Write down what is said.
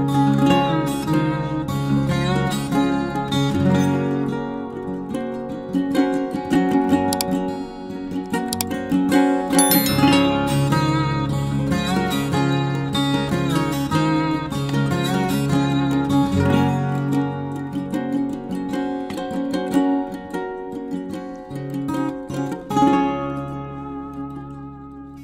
(no speech)